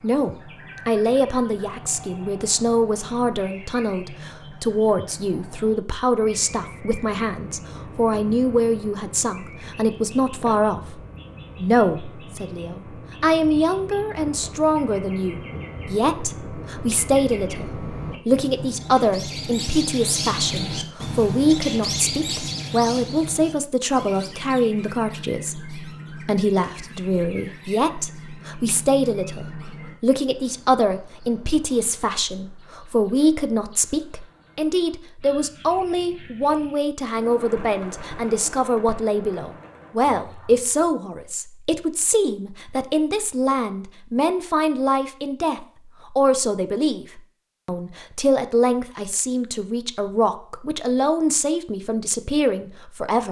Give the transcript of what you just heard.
No, I lay upon the yak skin where the snow was harder and tunneled towards you through the powdery stuff with my hands, for I knew where you had sunk, and it was not far off. No, said Leo, I am younger and stronger than you. Yet, we stayed a little, looking at each other in piteous fashion, for we could not speak. Well, it will save us the trouble of carrying the cartridges. And he laughed drearily. Yet, we stayed a little, looking at each other in piteous fashion, for we could not speak. Indeed, there was only one way to hang over the bend and discover what lay below. Well, if so, Horace, it would seem that in this land men find life in death, or so they believe, till at length I seemed to reach a rock which alone saved me from disappearing forever.